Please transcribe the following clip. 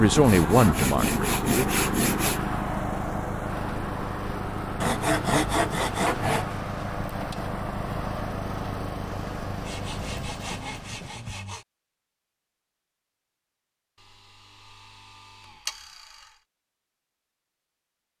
There's only one democracy.